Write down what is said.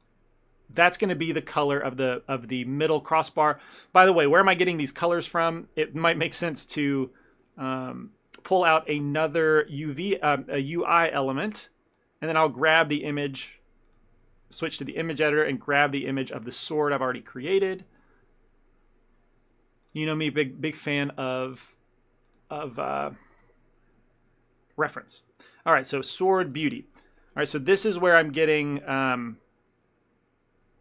That's going to be the color of the middle crossbar. By the way, where am I getting these colors from? It might make sense to pull out another a UI element, and then I'll grab the image, switch to the image editor, and grab the image of the sword I've already created. You know me, big fan of reference. All right, so sword beauty. All right, so this is where I'm getting